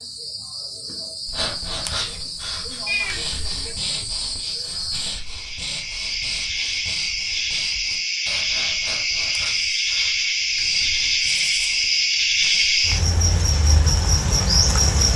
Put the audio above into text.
(no speech)